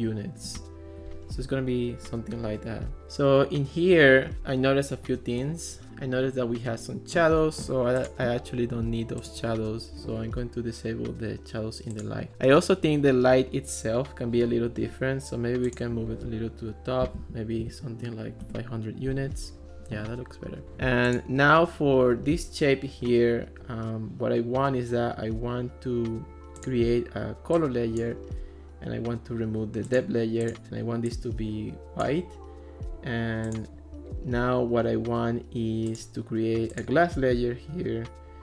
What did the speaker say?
units. So it's going to be something like that. So in here, I noticed a few things. I noticed that we have some shadows, so I actually don't need those shadows. So I'm going to disable the shadows in the light. I also think the light itself can be a little different. So maybe we can move it a little to the top, maybe something like 500 units. Yeah, that looks better. And now for this shape here, what I want is that I want to create a color layer, and I want to remove the depth layer, and I want this to be white. And now what I want is to create a glass layer here,